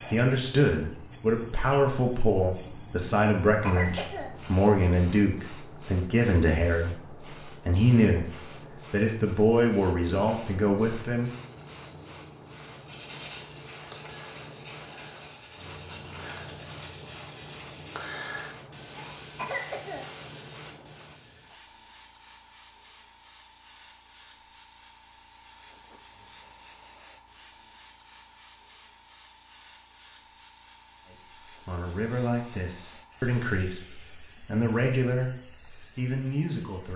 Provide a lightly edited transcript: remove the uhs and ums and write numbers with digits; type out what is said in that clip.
He understood what a powerful pull the sight of Breckenridge, Morgan, and Duke had given to Harry, and he knew that if the boy were resolved to go with them, on a river like this, it increased, and the regular, even musical